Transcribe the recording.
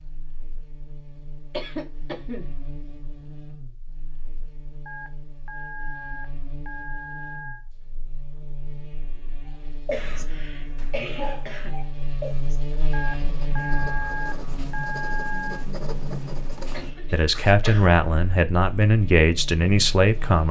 That as Captain Ratlin had not been engaged in any slave commerce